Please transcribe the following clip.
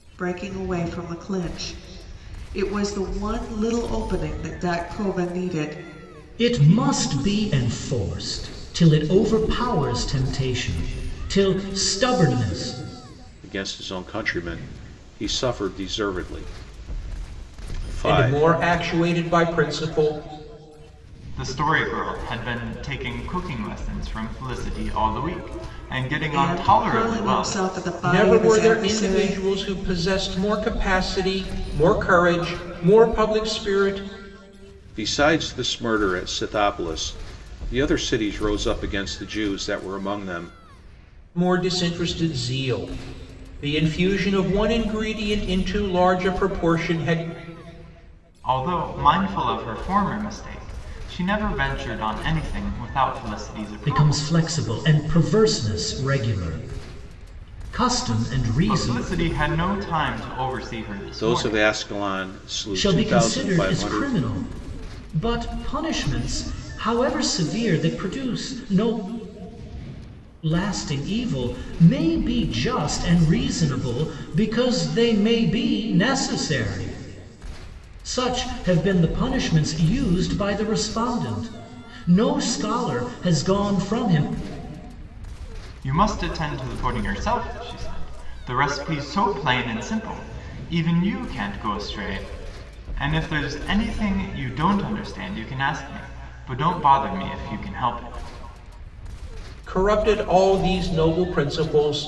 breaking away from the clinch. It was the one little opening that Dakova needed. It must be enforced, till it overpowers temptation, till stubbornness. Against his own countrymen, he suffered deservedly. 5. And more actuated by principle. The story girl had been taking cooking lessons from Felicity all the week, and getting on tolerably well. Never were there individuals who possessed more capacity, more courage, more public spirit. Besides this murder at Scythopolis, the other cities rose up against the Jews that were among them. More disinterested zeal. The infusion of one ingredient in too large a proportion had... Although mindful of her former mistake, she never ventured on anything without Felicity's approval. Becomes flexible and perverseness regular. Custom and reason. But Felicity had no time to oversee her this Those morning. Of Ascalon slew shall be considered as criminal, but punishments, however severe, that produce no lasting evil, may be just and reasonable because they may be necessary. Such have been the punishments used by the respondent. No scholar has gone from him. You must attend to the pudding yourself, she said. The recipe's so plain and simple, even you can't go astray. And if there's anything you don't understand, you can ask me, but don't bother me if you can help it. Corrupted all these noble principles,